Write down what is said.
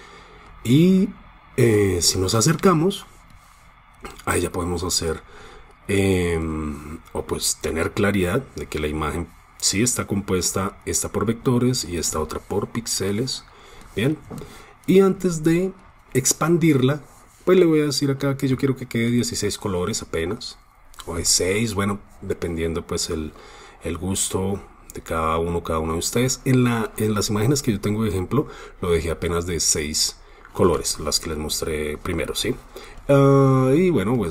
Y si nos acercamos, ahí ya podemos hacer o pues tener claridad de que la imagen sí está compuesta, esta por vectores y esta otra por píxeles. Bien, y antes de expandirla, pues le voy a decir acá que yo quiero que quede 16 colores apenas, o de 6, bueno, dependiendo pues el gusto de cada uno de ustedes. En las imágenes que yo tengo de ejemplo, lo dejé apenas de 6 colores, las que les mostré primero, ¿sí? Y bueno, pues